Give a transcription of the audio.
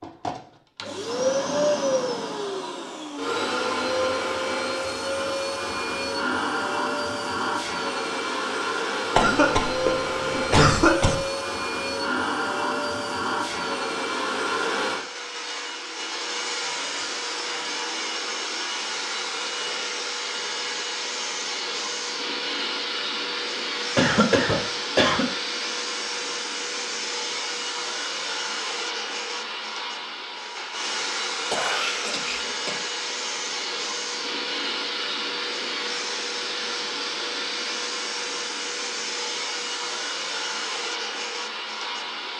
(no speech)